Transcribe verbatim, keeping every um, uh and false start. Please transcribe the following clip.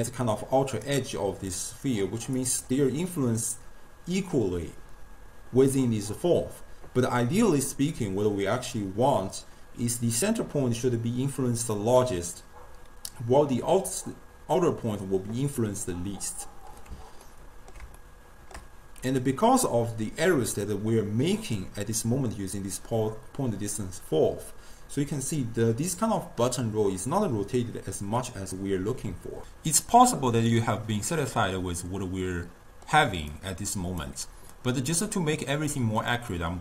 as kind of outer edge of this field, which means they are influenced equally within this fourth. But ideally speaking, what we actually want is the center point should be influenced the largest, while the out, outer point will be influenced the least. And because of the errors that we're making at this moment using this point distance fourth, so you can see the, this kind of button roll is not rotated as much as we are looking for. It's possible that you have been satisfied with what we're having at this moment. But just to make everything more accurate, I'm